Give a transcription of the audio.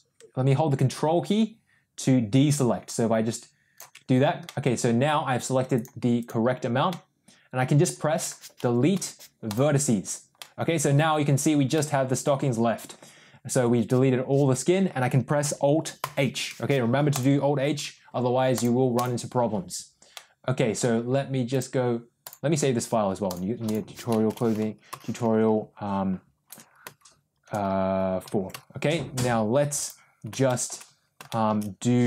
let me hold the Control key to deselect. So if I just do that, okay, so now I've selected the correct amount and I can just press delete vertices. Okay, so now you can see we just have the stockings left. So we've deleted all the skin and I can press Alt-H. Okay, remember to do Alt-H, otherwise you will run into problems. Okay, so let me just go, let me save this file as well. New tutorial clothing, tutorial 4. Okay, now let's just do